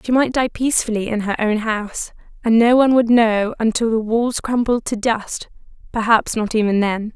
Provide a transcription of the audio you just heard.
She might die peacefully in her own house, and no one would know until the walls crumbled to dust, perhaps not even then.